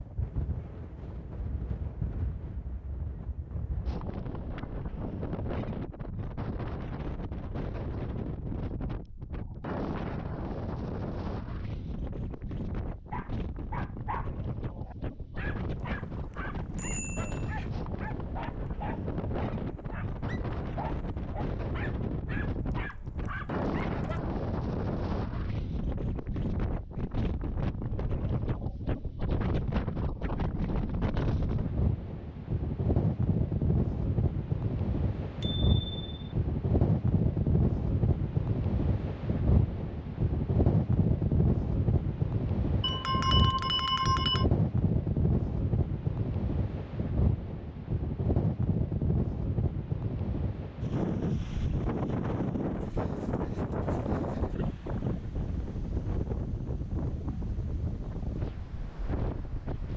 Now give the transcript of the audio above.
(no speech)